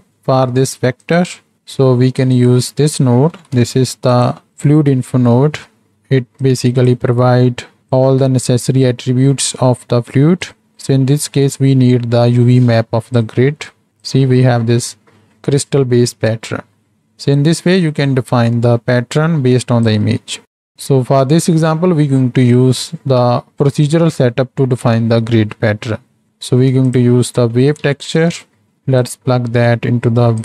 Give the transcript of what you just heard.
for this vector. So we can use this node. This is the fluid info node. It basically provides all the necessary attributes of the fluid. So in this case, we need the UV map of the grid. See, we have this crystal based pattern. So in this way, you can define the pattern based on the image. So for this example, we're going to use the procedural setup to define the grid pattern. So we're going to use the wave texture. Let's plug that into the